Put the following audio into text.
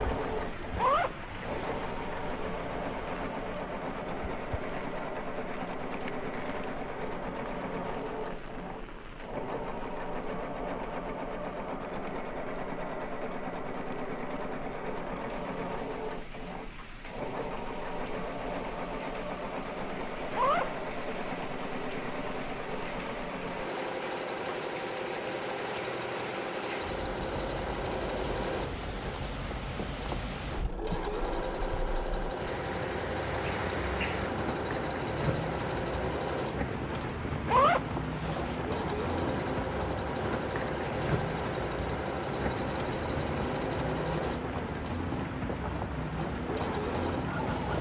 (no speech)